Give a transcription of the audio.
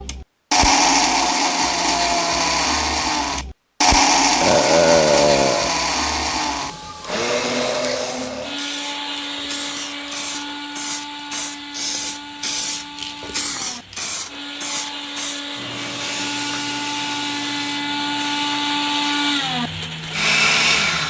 (no speech)